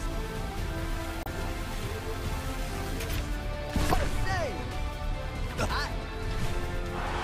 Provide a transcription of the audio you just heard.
(no speech)